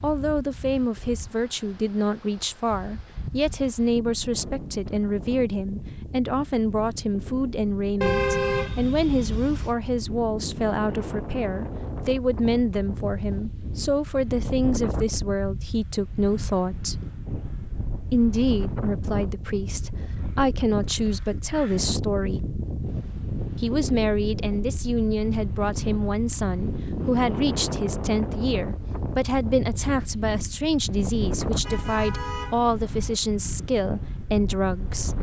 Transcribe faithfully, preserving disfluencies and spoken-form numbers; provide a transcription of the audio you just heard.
Although the fame of his virtue did not reach far, yet his neighbors respected and revered him, and often brought him food and raiment. And when his roof or his walls fell out of repair, they would mend them for him. So for the things of this world he took no thought. "Indeed," replied the priest, "I cannot choose but tell this story. He was married, and this union had brought him one son, who had reached his tenth year, but had been attacked by a strange disease which defied all the physician's skill and drugs.